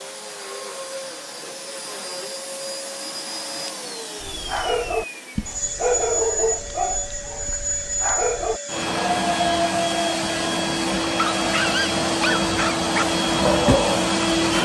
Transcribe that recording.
(no speech)